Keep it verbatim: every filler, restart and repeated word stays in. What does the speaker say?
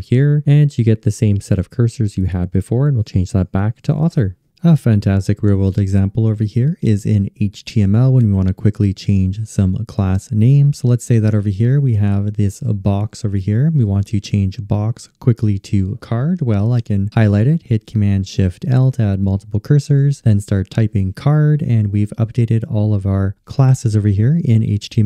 here, and you get the same set of cursors you had before, and we'll change that back to author. A fantastic real-world example over here is in H T M L when we want to quickly change some class names. So let's say that over here we have this box over here. We want to change box quickly to card. Well, I can highlight it, hit Command Shift L to add multiple cursors, then start typing card, and we've updated all of our classes over here in H T M L.